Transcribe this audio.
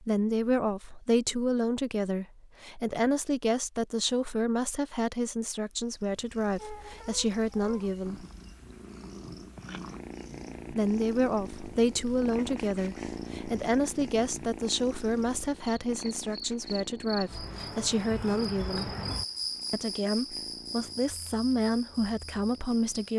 Then they were off, they two alone together, and Annesley guessed that the chauffeur must have had his instructions where to drive, as she heard none given. Then they were off, they two alone together, and Annesley guessed that the chauffeur must have had his instructions where to drive, as she heard none given. Yet again, was this some man who had come upon Mr.